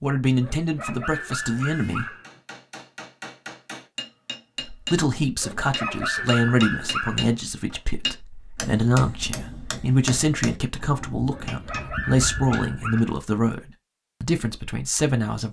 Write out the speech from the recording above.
what had been intended for the breakfast of the enemy. Little heaps of cartridges lay in readiness upon the edges of each pit, and an armchair, in which a sentry had kept a comfortable lookout, lay sprawling in the middle of the road. The difference between 7 hours of